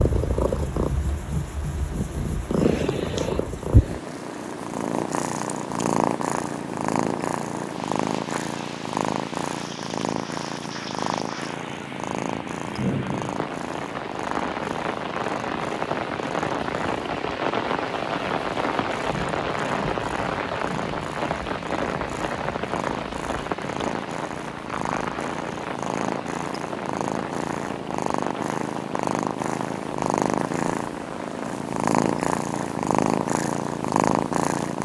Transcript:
(no speech)